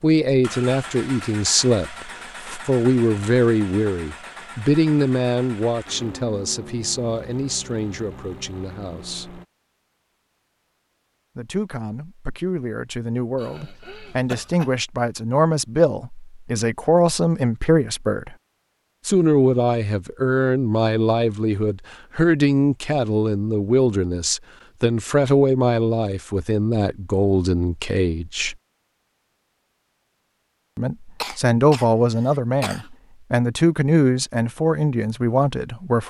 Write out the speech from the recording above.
We ate and after eating slept, for we were very weary, bidding the man watch and tell us if he saw any stranger approaching the house. The toucan, peculiar to the New World, and distinguished by its enormous bill, is a quarrelsome, imperious bird. Sooner would I have earned my livelihood herding cattle in the wilderness than fret away my life within that golden cage. Sandoval was another man, and the 2 canoes and 4 Indians we wanted were for